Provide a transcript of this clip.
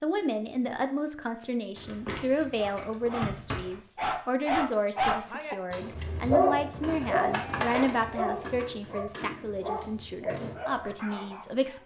The women, in the utmost consternation, threw a veil over the mysteries, ordered the doors to be secured, and with lights in their hands, ran about the house searching for the sacrilegious intruder. Opportunities of